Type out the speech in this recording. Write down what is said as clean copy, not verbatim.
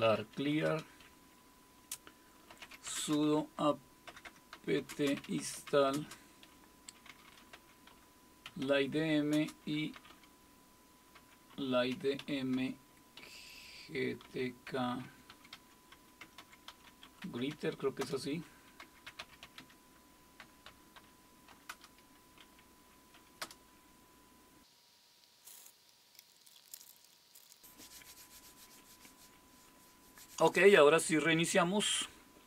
dar clear sudo apt install la IDM y la IDM GTK Glitter, creo que es así. Ok, ahora sí reiniciamos.